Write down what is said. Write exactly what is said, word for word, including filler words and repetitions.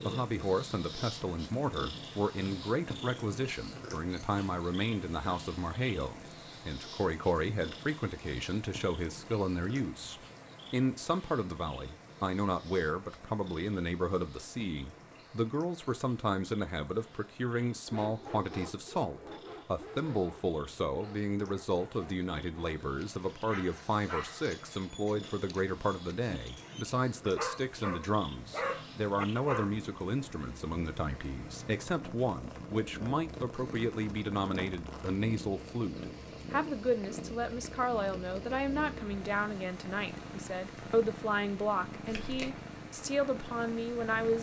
The hobby horse and the pestle and mortar were in great requisition during the time I remained in the house of Marheyo, and Kory Kory had frequent occasion to show his skill in their use. In some part of the valley, I know not where, but probably in the neighborhood of the sea, the girls were sometimes in the habit of procuring small quantities of salt, a thimbleful or so being the result of the united labors of a party of five or six employed for the greater part of the day. Besides the sticks and the drums, there are no other musical instruments among the Typees, except one, which might appropriately be denominated a nasal flute. "Have the goodness to let Miss Carlyle know that I am not coming down again tonight," he said. "Oh, the flying block! And he stealed upon me when I was